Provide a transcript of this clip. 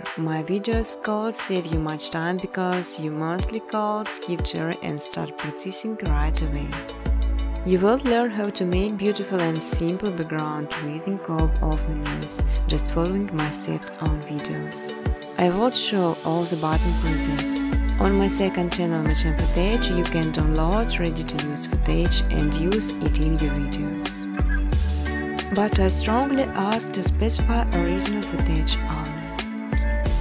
My video is called Save You Much Time because you mostly call, skip jury and start practicing right away. You will learn how to make beautiful and simple background with a couple of minutes, just following my steps on videos. I will show all the button preset. On my second channel Machine Footage you can download ready-to-use footage and use it in your videos. But I strongly ask to specify original footage only.